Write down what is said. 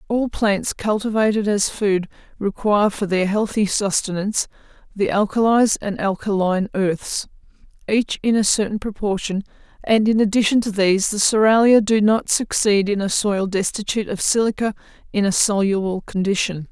All plants cultivated as food require for their healthy sustenance the alkalis and alkaline earths, each in a certain proportion, and in addition to these, the Cerealia do not succeed in a soil destitute of silica in a soluble condition.